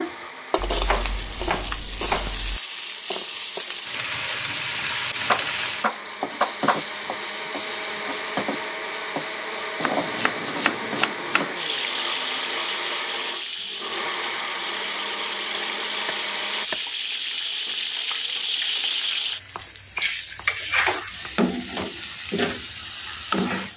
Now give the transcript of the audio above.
(no speech)